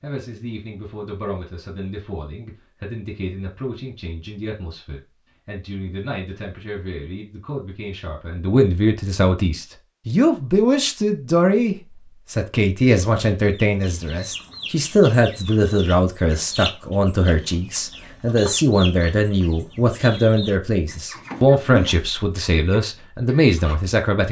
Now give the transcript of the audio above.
Ever since the evening before the barometer suddenly falling had indicated an approaching change in the atmosphere, and during the night the temperature varied, the cold became sharper, and the wind veered to the southeast. "You've bewitched it, Dory," said Katy, as much entertained as the rest. She still had the little round curls stuck onto her cheeks, and Elsie wondered and knew what kept them in their places. Warm friendships with the sailors, and amazed them with his acrobatic